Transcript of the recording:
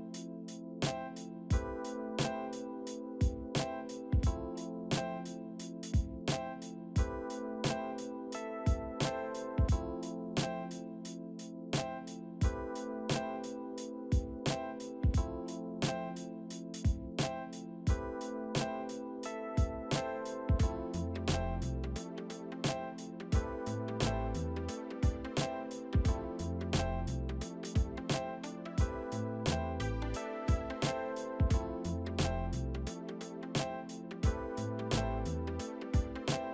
(no speech)